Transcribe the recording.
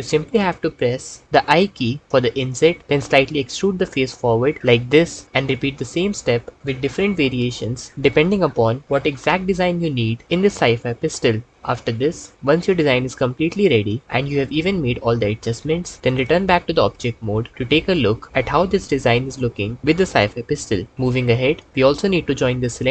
You simply have to press the I key for the inset, then slightly extrude the face forward like this and repeat the same step with different variations depending upon what exact design you need in this sci-fi pistol. After this, once your design is completely ready and you have even made all the adjustments, then return back to the object mode to take a look at how this design is looking with the sci-fi pistol. Moving ahead, we also need to join the cylinder